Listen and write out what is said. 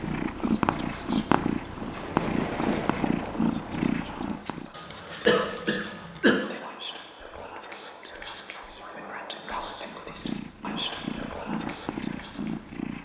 (no speech)